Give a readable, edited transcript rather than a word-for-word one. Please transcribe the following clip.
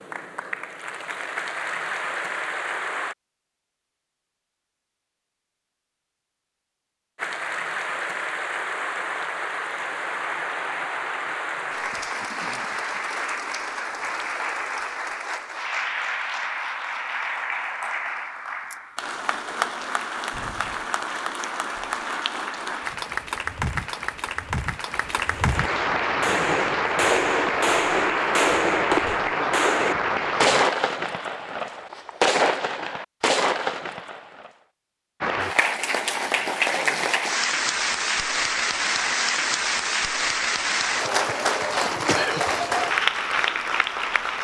(no speech)